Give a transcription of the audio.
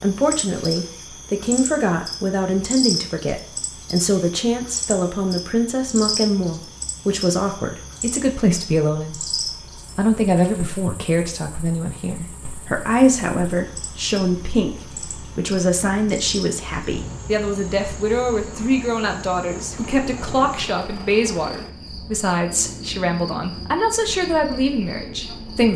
Unfortunately, the king forgot without intending to forget, and so the chance fell upon the Princess Makemmo, which was awkward. It's a good place to be alone in. I don't think I've ever before cared to talk with anyone here. Her eyes, however, shone pink, which was a sign that she was happy. The other was a deaf widower with 3 grown-up daughters who kept a clock shop in Bayswater. Besides, she rambled on, I'm not so sure that I believe in marriage.